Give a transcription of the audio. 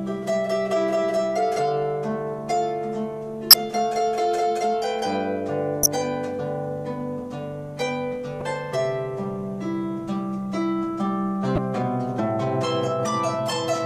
(no speech)